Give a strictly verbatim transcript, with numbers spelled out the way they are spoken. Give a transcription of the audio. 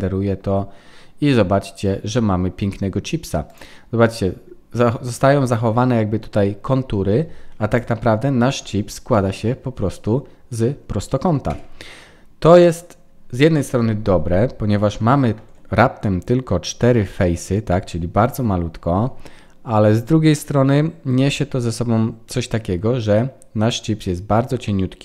steruję to i zobaczcie, że mamy pięknego chipsa. Zobaczcie, zostają zachowane jakby tutaj kontury, a tak naprawdę nasz chip składa się po prostu z prostokąta. To jest z jednej strony dobre, ponieważ mamy raptem tylko cztery face'y, tak, czyli bardzo malutko, ale z drugiej strony niesie to ze sobą coś takiego, że nasz chip jest bardzo cieniutki,